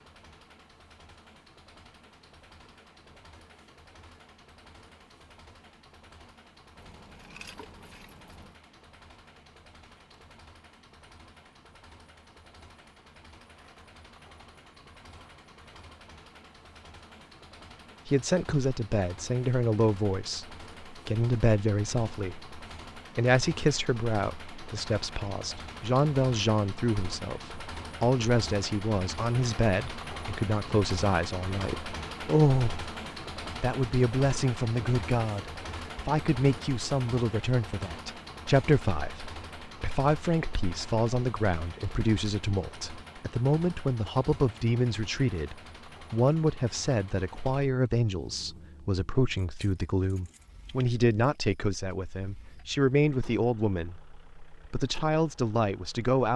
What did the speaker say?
He had sent Cosette to bed, saying to her in a low voice, getting to bed very softly. And as he kissed her brow, the steps paused. Jean Valjean threw himself, all dressed as he was, on his bed, and could not close his eyes all night. Oh, that would be a blessing from the good God, if I could make you some little return for that. Chapter 5. A 5-franc piece falls on the ground and produces a tumult. At the moment when the hubbub of demons retreated, one would have said that a choir of angels was approaching through the gloom. When he did not take Cosette with him, she remained with the old woman. But the child's delight was to go out